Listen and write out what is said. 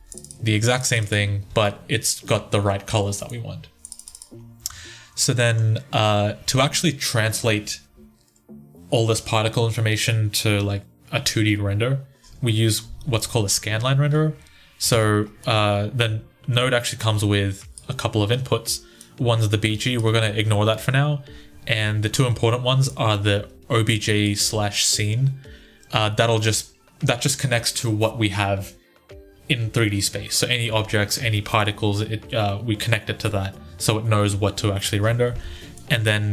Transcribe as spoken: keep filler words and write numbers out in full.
the exact same thing, but it's got the right colors that we want. So then uh, to actually translate all this particle information to like a two D render, we use what's called a scanline renderer. So uh, the node actually comes with a couple of inputs. One's the B G, we're going to ignore that for now. And the two important ones are the O B J slash scene. Uh, that'll just, that just connects to what we have in three D space. So any objects, any particles, it, uh, we connect it to that so it knows what to actually render. And then